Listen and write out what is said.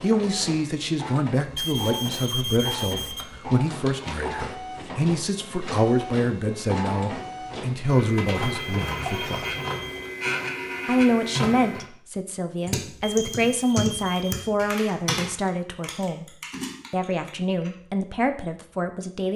He only sees that she has gone back to the likeness of her better self when he first married her, and he sits for hours by her bedside now and tells her about his love for Claude. I don't know what she meant, said Sylvia, as with Grace on one side and Flora on the other, they started toward home. Every afternoon, and the parapet of the fort was a daily